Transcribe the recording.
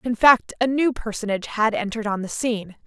In fact, a new personage had entered on the scene.